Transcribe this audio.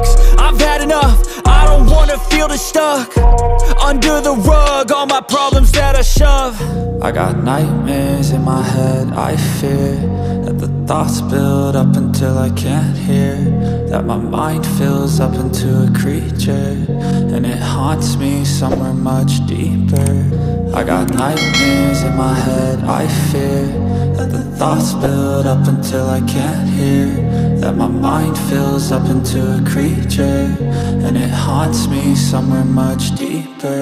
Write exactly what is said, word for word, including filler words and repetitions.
I've had enough, I don't wanna feel the stuck under the rug, all my problems that I shove. I got nightmares in my head, I fear that the thoughts build up until I can't hear, that my mind fills up into a creature, and it haunts me somewhere much deeper. I got nightmares in my head, I fear that the thoughts build up until I can't hear, that my mind fills up into a creature, and it haunts me somewhere much deeper.